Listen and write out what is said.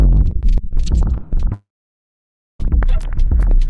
(no speech)